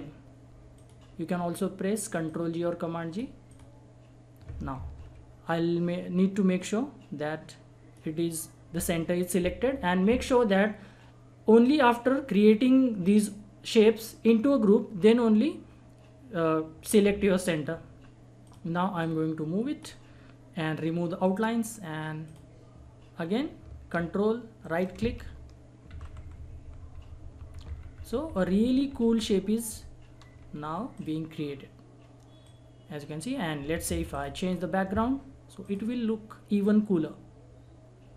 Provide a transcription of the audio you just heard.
You can also press Ctrl G or Command G. Now I'll need to make sure that the center is selected, and make sure that only after creating these shapes into a group, then only select your center. Now I'm going to move it and remove the outlines, and again Control right click. So a really cool shape is now being created, as you can see. And let's say if I change the background, so it will look even cooler.